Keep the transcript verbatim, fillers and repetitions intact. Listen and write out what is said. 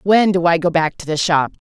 When do I go back to the shop?